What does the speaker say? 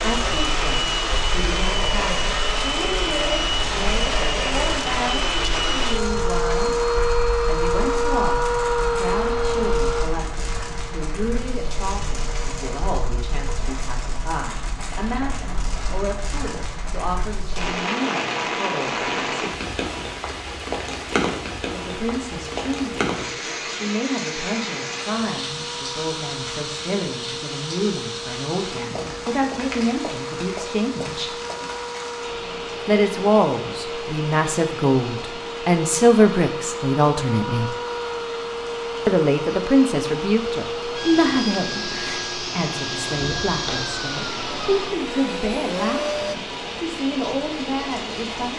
A mattress or a tool to offer the children If the princess chooses, she may have the pleasure of trying this old man is so silly to get a new one for an old man without taking anything to the exchange. Let its walls be massive gold and silver bricks laid alternately. Late that the princess rebuked her. "Madam," answered the slave, laughing still, "who could bear laughter to see an old man with fine